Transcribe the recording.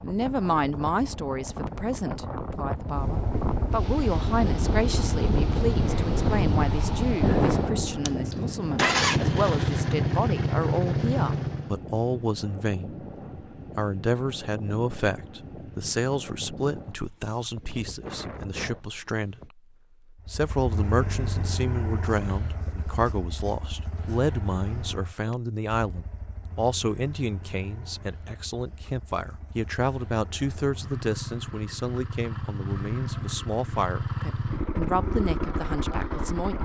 "Never mind my stories for the present," replied the barber, "but will your Highness graciously be pleased to explain why this Jew, this Christian, and this Mussulman, as well as this dead body, are all here?" But all was in vain. Our endeavors had no effect. The sails were split into 1,000 pieces, and the ship was stranded. Several of the merchants and seamen were drowned, and the cargo was lost. Lead mines are found in the island, also Indian canes and excellent camphire. He had traveled about 2/3 of the distance when he suddenly came upon the remains of a small fire, and rubbed the neck of the hunchback with some ointment.